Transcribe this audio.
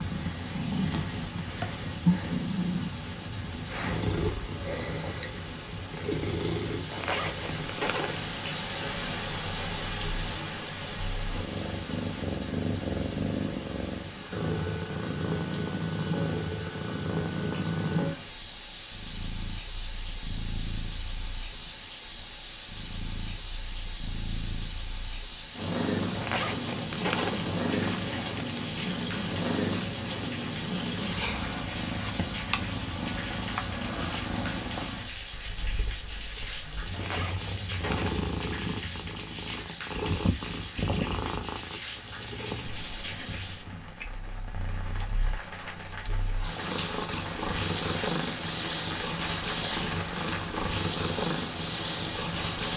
(no speech)